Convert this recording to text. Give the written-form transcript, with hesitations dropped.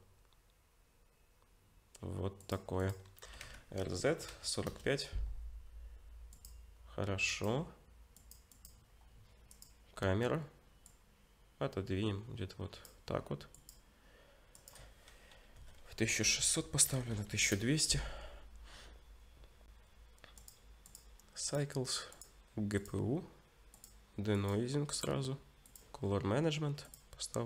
Вот такое. RZ 45. Хорошо. Камера. Отодвинем где-то вот так вот. В 1600 поставлю на 1200. Cycles. GPU. Denoising сразу. Color Management поставлю.